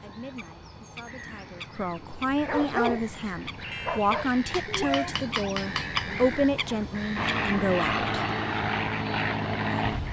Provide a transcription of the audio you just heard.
At midnight he saw the tiger crawl quietly out of his hammock, walk on tiptoe to the door, open it gently, and go out.